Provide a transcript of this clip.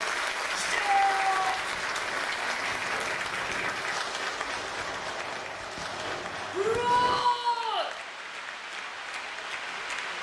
(no speech)